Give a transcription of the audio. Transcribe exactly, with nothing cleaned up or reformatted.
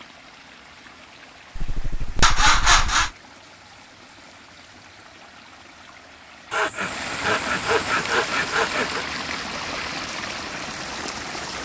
(no speech)